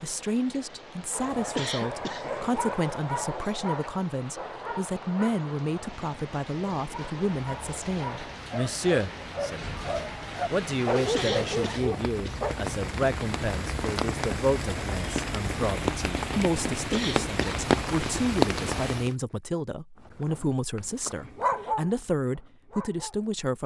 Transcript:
The strangest and saddest result, consequent on the suppression of the convents, was that men were made to profit by the loss which women had sustained. Monsieur, said the father, what do you wish that I should give you as a recompense for this devotedness and probity? Most distinguished subjects were two religious by the names of Matilda, one of whom was her sister, and the third, who to distinguish her from